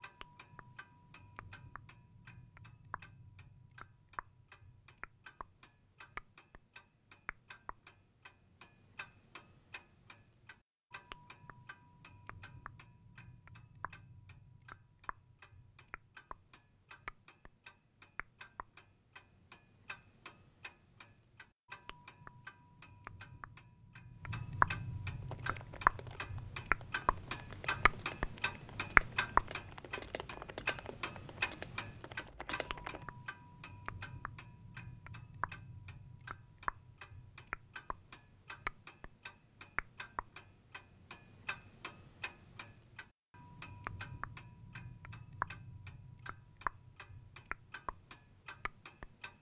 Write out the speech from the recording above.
(no speech)